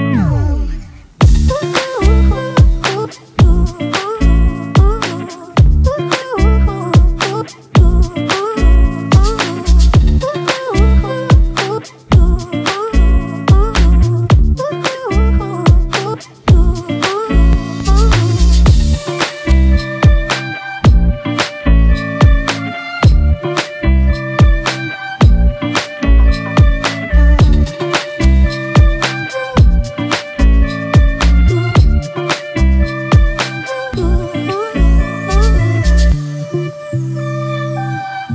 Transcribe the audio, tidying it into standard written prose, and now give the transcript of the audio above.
(no speech)